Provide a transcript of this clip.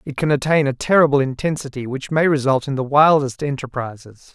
it can attain a terrible intensity which may result in the wildest enterprises.